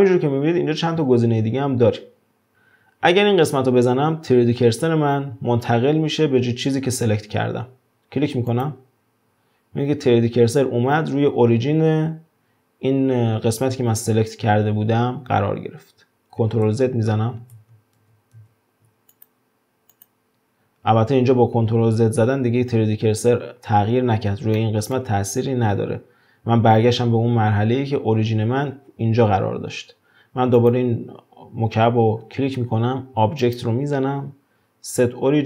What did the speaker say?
همینجور که میبینید اینجا چند تا گزینه دیگه هم داریم. اگر این قسمت رو بزنم 3D کرسر من منتقل میشه به چیزی که سلکت کردم. کلیک میکنم میگه 3D کرسر اومد روی اوریجین این قسمتی که من سلکت کرده بودم قرار گرفت. کنترل Z میزنم. البته اینجا با کنترل Z زدن دیگه 3D کرسر تغییر نکرد، روی این قسمت تأثیری نداره. من برگشتم به اون مرحله‌ای که اوریجین من اینجا قرار داشت. من دوباره این مکعب رو کلیک میکنم، آبجکت رو میزنم، set origin